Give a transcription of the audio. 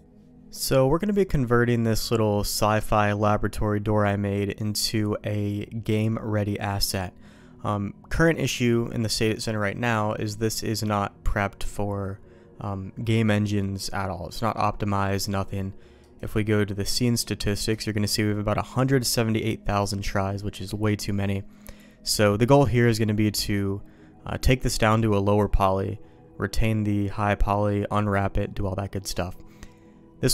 So we're going to be converting this little sci-fi laboratory door I made into a game-ready asset. Current issue in the state it's in right now is this is not prepped for game engines at all. It's not optimized, nothing. If we go to the scene statistics, you're going to see we have about 178,000 tries, which is way too many. So the goal here is going to be to take this down to a lower poly, retain the high poly, unwrap it, do all that good stuff.